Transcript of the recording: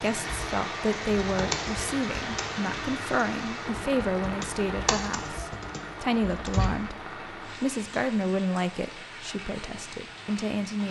Guests felt that they were receiving, not conferring, a favor when they stayed at her house. Tiny looked alarmed. "Mrs. Gardner wouldn't like it," she protested, and to Aunt Anita,